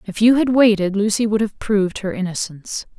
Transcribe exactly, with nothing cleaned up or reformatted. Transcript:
If you had waited, Lucy would have proved her innocence.